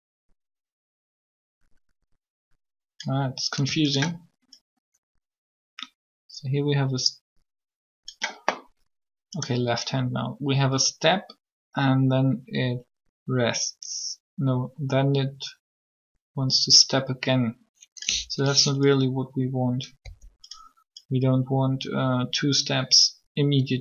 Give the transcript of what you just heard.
It's confusing. So here we have left hand now. We have a step and then it rests. No, then it wants to step again. So that's not really what we want. We don't want 2 steps immediately.